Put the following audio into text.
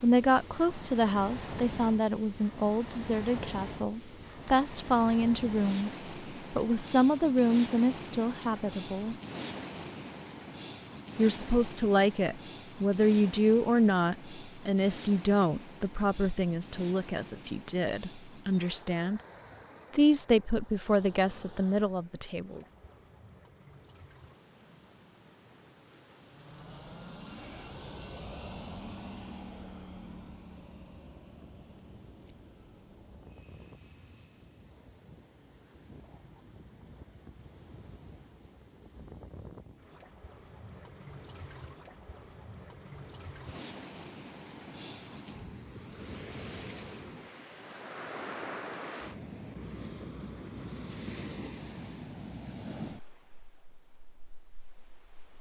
When they got close to the house, they found that it was an old deserted castle, fast falling into ruins, but with some of the rooms in it still habitable. You're supposed to like it, whether you do or not, and if you don't, the proper thing is to look as if you did. Understand? These they put before the guests at the middle of the tables.